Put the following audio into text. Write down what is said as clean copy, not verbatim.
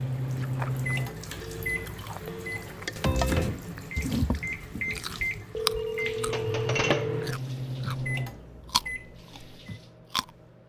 (no speech)